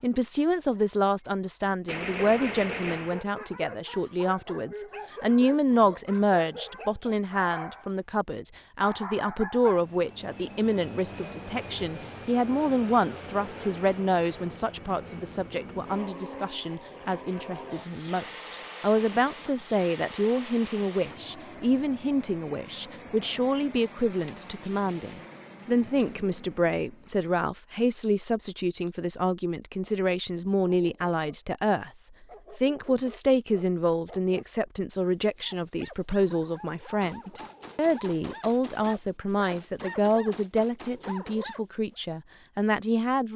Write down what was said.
In pursuance of this last understanding, the worthy gentlemen went out together shortly afterwards, and Newman Noggs emerged, bottle in hand, from the cupboard, out of the upper door of which, at the imminent risk of detection, he had more than once thrust his red nose when such parts of the subject were under discussion as interested him most. "I was about to say that your hinting a wish, even hinting a wish, would surely be equivalent to commanding." "Then think, Mr. Bray," said Ralph, hastily substituting for this argument considerations more nearly allied to earth, "think what a stake is involved in the acceptance or rejection of these proposals of my friend. Thirdly, old Arthur premised that the girl was a delicate and beautiful creature, and that he had